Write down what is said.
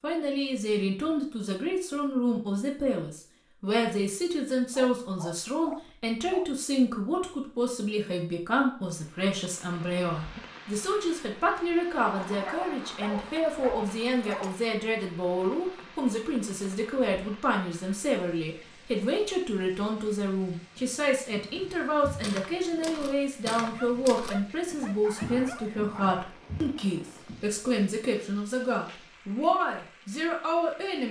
Finally, they returned to the great throne room of the palace, where they seated themselves on the throne and tried to think what could possibly have become of the precious umbrella. The soldiers had partly recovered their courage, and fearful of the anger of their dreaded Boolu, whom the princesses declared would punish them severely, had ventured to return to the room. She sighs at intervals and occasionally lays down her work and presses both hands to her heart. "Keith," exclaimed the captain of the guard, "why? They're our enemies."